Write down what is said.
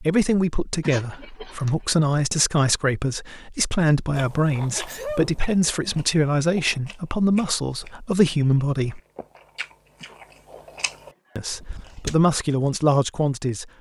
Everything we put together, from hooks and eyes to skyscrapers, is planned by our brains, but depends for its materialisation upon the muscles of the human body. But the muscular wants large quantities